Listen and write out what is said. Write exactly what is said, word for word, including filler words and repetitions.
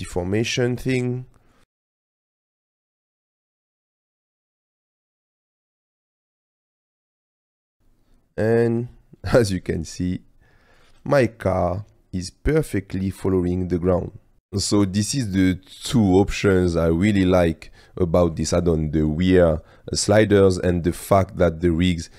deformation thing. And as you can see, my car is perfectly following the ground. So this is the two options I really like about this add-on, the rear sliders and the fact that the rigs